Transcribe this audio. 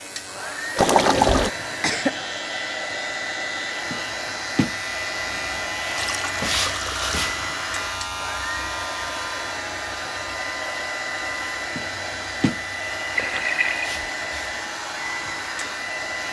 (no speech)